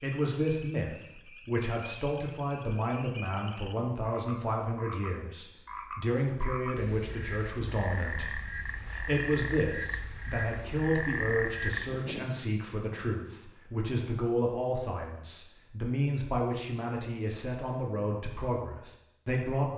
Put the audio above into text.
It was this myth, which had stultified the mind of man for 1,500 years, during the period in which the church was dominant. It was this that had killed the urge to search and seek for the truth, which is the goal of all science, the means by which humanity is set on the road to progress. They brought